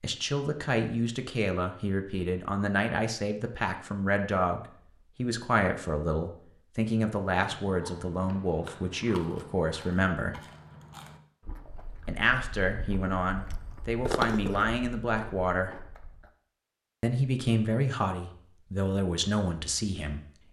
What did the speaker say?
"As Chill the Kite used Akela," he repeated, "on the night I saved the pack from Red Dog." He was quiet for a little, thinking of the last words of the lone wolf, which you, of course, remember. "And after," he went on, "they will find me lying in the black water." Then he became very haughty, though there was no one to see him.